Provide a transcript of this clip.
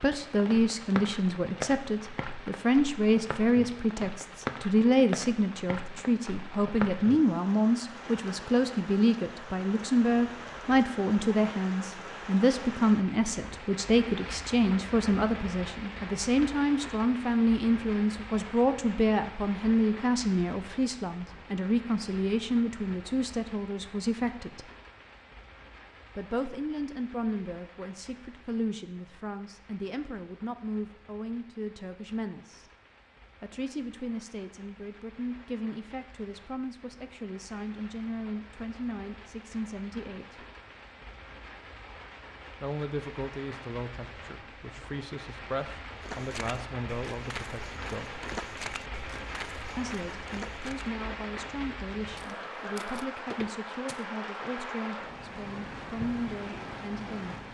But though these conditions were accepted, the French raised various pretexts to delay the signature of the treaty, hoping that meanwhile Mons, which was closely beleaguered by Luxembourg, might fall into their hands, and thus become an asset which they could exchange for some other possession. At the same time, strong family influence was brought to bear upon Henry Casimir of Friesland, and a reconciliation between the two stadtholders was effected. But both England and Brandenburg were in secret collusion with France, and the Emperor would not move owing to the Turkish menace. A treaty between the States and Great Britain giving effect to this promise was actually signed on January 29, 1678. The only difficulty is the low temperature, which freezes his breath on the glass window of the protected dome. Translated and opposed now by a strong coalition, the Republic having secured the help of Austria, Spain, Brandenburg and Denmark.